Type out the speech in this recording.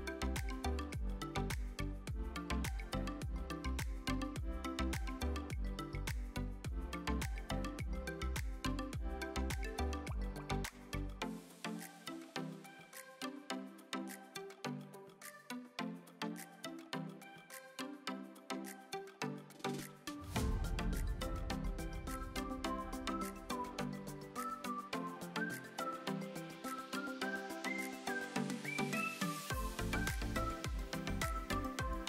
(no speech)